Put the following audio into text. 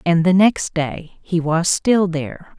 and the next day he was still there.